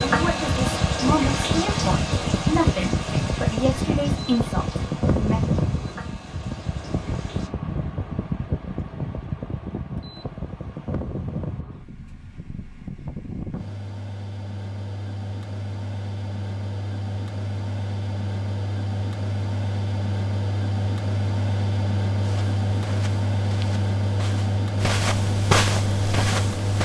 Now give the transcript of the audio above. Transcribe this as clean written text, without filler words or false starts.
What does this moment stand for? Nothing but yesterday's insult.